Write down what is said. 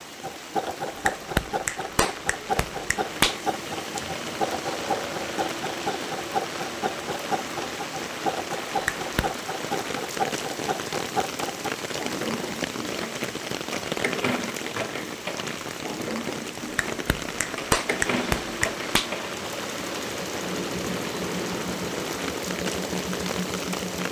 (no speech)